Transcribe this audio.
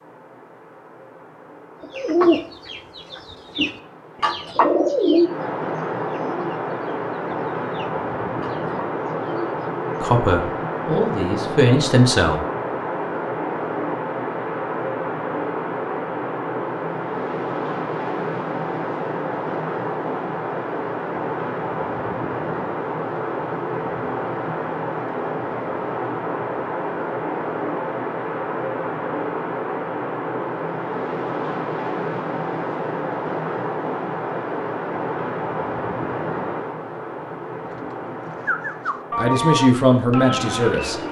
Copper. All these furnish themselves. I dismiss you from Her Majesty's service.